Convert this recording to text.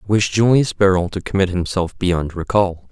wished Julius Beryl to commit himself beyond recall.